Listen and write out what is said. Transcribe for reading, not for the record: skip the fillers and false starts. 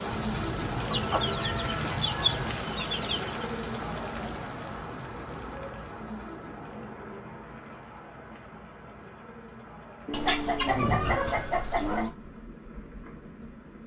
(no speech)